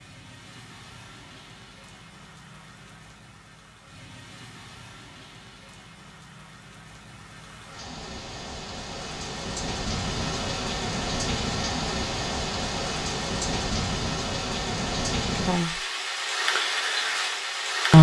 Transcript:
Bye.